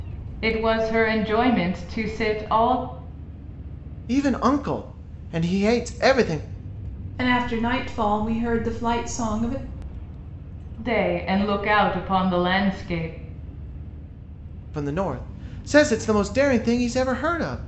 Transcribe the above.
It was her enjoyment to sit all... Even Uncle, and he hates everything. And after nightfall we heard the flight song of it day and look out upon the landscape. From the north. Says it's the most daring thing he's ever heard of.